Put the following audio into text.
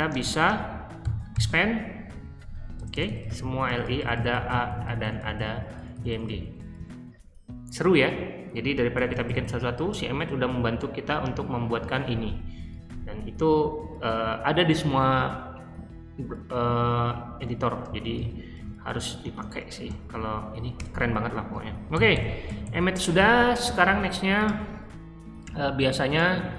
kita bisa expand. Oke, semua LI ada A dan ada IMG. Seru ya. Jadi daripada kita bikin satu-satu, si Emmet udah membantu kita untuk membuatkan ini. Dan itu ada di semua editor. Jadi harus dipakai sih. Kalau ini keren banget lah pokoknya. Oke, Emmet sudah. Sekarang nextnya biasanya